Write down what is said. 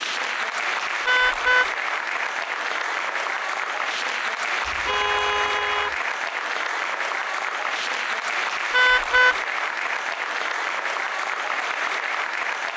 (no speech)